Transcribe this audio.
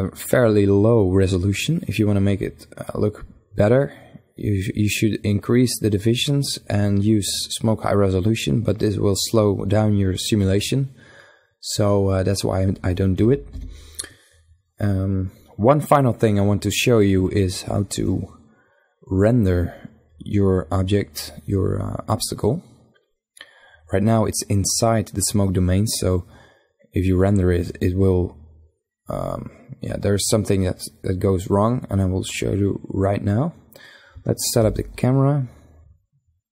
fairly low resolution. If you want to make it look better, you should increase the divisions and use Smoke High Resolution, but this will slow down your simulation. So that's why I don't do it. One final thing I want to show you is how to render your object, your obstacle. Right now it's inside the smoke domain, so if you render it, it will there's something that goes wrong, and I will show you right now. Let's set up the camera.